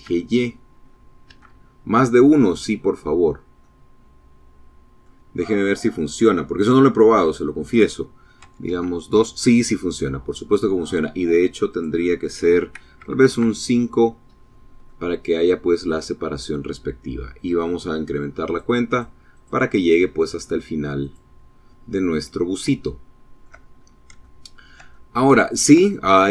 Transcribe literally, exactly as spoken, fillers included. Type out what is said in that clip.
G Y. Más de uno, sí, por favor. Déjeme ver si funciona, porque eso no lo he probado, se lo confieso. Digamos dos, sí, sí funciona, por supuesto que funciona. Y de hecho tendría que ser tal vez un cinco para que haya pues la separación respectiva. Y vamos a incrementar la cuenta para que llegue pues hasta el final de nuestro busito. Ahora, sí, hay